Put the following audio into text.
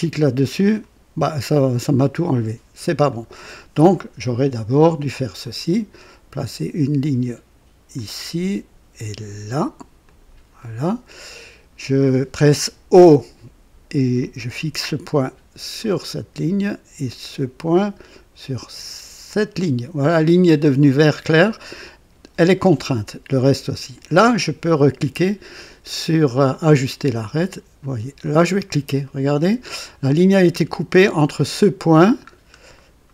clique là-dessus, bah, ça m'a tout enlevé. C'est pas bon. Donc, j'aurais d'abord dû faire ceci, placer une ligne ici et là. Voilà. Je presse O et je fixe ce point sur cette ligne et ce point sur cette ligne. Voilà, la ligne est devenue vert clair. Elle est contrainte, le reste aussi. Là, je peux recliquer sur ajuster l'arête. Vous voyez, là, je vais cliquer. Regardez, la ligne a été coupée entre ce point